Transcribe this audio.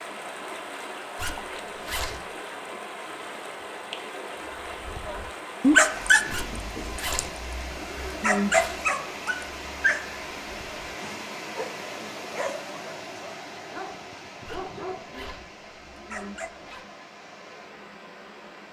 (no speech)